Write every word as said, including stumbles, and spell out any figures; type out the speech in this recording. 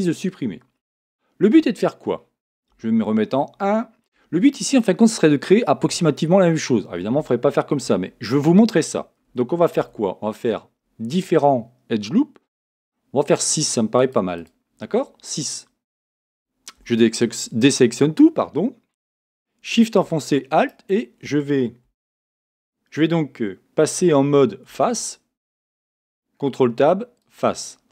de supprimer. Le but est de faire quoi? Je vais me remettre en un. Le but ici, en fin de compte, ce serait de créer approximativement la même chose. Évidemment, il ne faudrait pas faire comme ça, mais je vais vous montrer ça. Donc, on va faire quoi? On va faire différents edge loops. On va faire six, ça me paraît pas mal. D'accord? six. Je désélectionne tout, pardon. Shift enfoncé, Alt, et je vais, je vais donc passer en mode face. contrôle Tab, face.